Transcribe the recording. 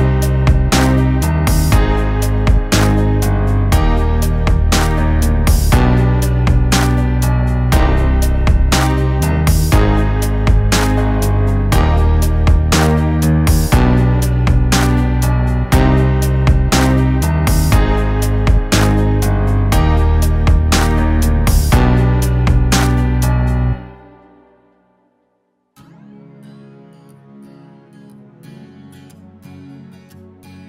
(no speech)